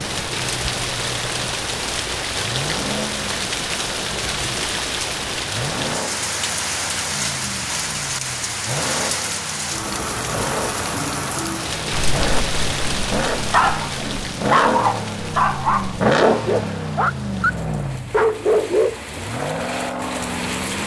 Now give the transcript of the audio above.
(no speech)